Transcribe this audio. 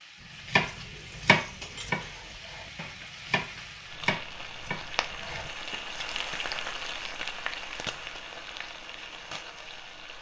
(no speech)